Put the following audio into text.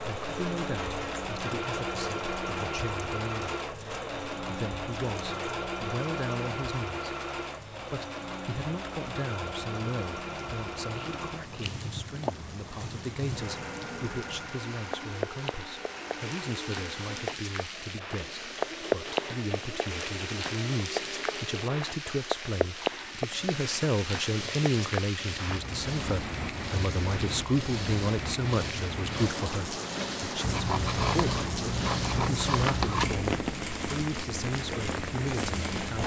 Couple more down into the efficacy of the chair below them. There he was, well down on his knees. But he had not got down so low without some little cracking or straining on the part of the gaiters with which his legs were encompassed. The reasons for this might have been to be guessed, but for the importunities of a little niece, which obliged it to explain that if she herself had shown any inclination to use the sofa, her mother might have scrupled being on it so much as was good for her, which answer, of course, however, came soon after the former, only with the same spread of humility and power.